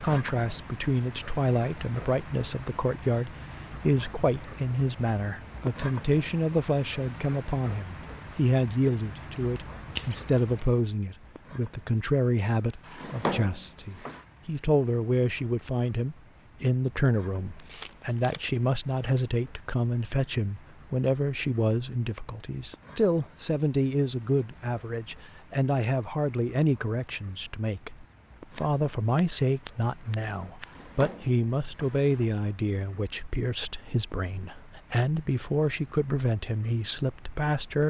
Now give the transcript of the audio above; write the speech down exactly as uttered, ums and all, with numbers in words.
contrast between its twilight and the brightness of the courtyard is quite in his manner. A temptation of the flesh had come upon him. He had yielded to it instead of opposing it with the contrary habit of chastity. He told her where she would find him, in the Turner room, and that she must not hesitate to come and fetch him whenever she was in difficulties. Still, seventy is a good average, and I have hardly any corrections to make. Father, for my sake, not now. But he must obey the idea which pierced his brain, and before she could prevent him, he slipped past her